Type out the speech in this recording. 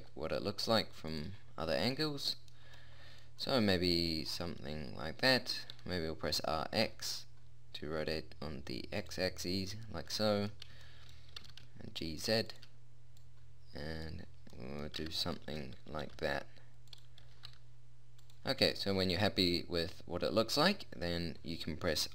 what it looks like from other angles. So maybe something like that. Maybe we'll press RX to rotate on the x-axis like so, and GZ, and we'll do something like that. Okay, so when you're happy with what it looks like, then you can press